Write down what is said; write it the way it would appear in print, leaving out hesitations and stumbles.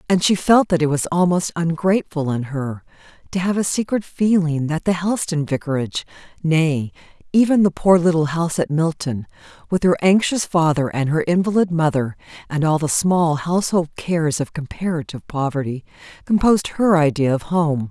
and she felt that it was almost ungrateful in her to have a secret feeling that the Helston vicarage, nay, even the poor little house at Milton, with her anxious father and her invalid mother and all the small household cares of comparative poverty, composed her idea of home.